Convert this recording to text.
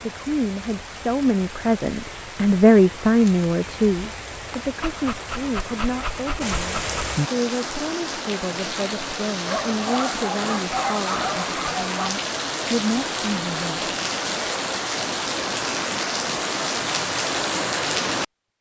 The Queen had so many presents, and very fine they were too, that the Christmas tree could not open them. So they put on his table before the throne, and wreathed around with holly, and exclaimed, "He had not seen her yet."